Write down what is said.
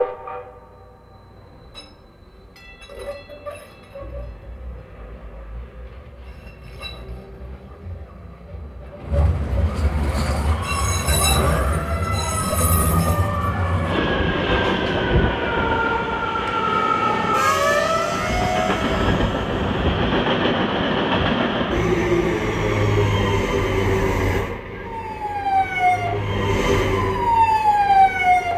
(no speech)